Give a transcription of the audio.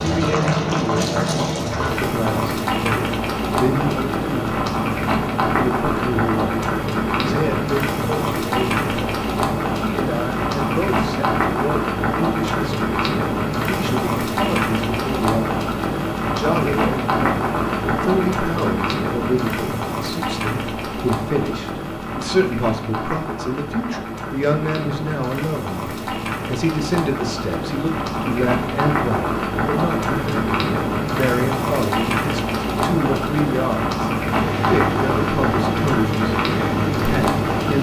Certain possible profits in the future. The young man was now alone. As he descended the steps, he looked left and right, but not behind him. Marion followed in the distance 2 or 3 yards. Dick rather caught his toes.